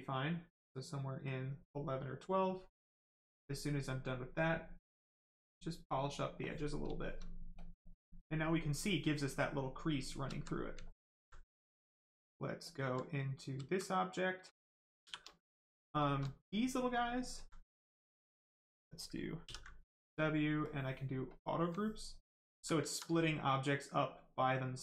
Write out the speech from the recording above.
fine. So somewhere in 11 or 12. As soon as I'm done with that, just polish up the edges a little bit. And now we can see it gives us that little crease running through it. Let's go into this object. These little guys, let's do W, and I can do auto groups. So it's splitting objects up by themselves.